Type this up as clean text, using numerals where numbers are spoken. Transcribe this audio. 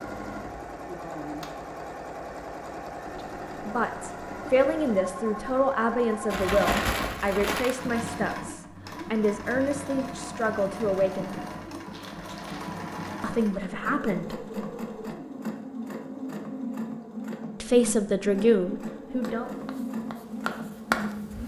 But, failing in this through total abeyance of the will, I retraced my steps, and as earnestly struggled to awaken him. Nothing would have happened. Face of the dragoon, who don't